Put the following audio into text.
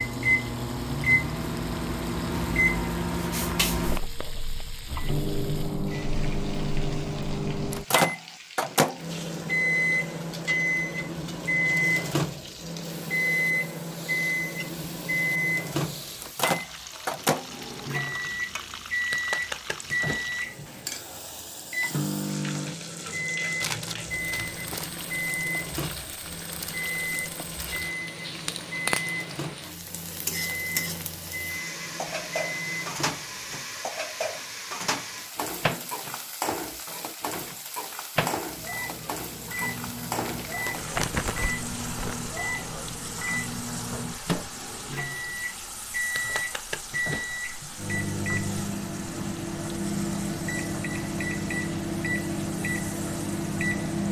(no speech)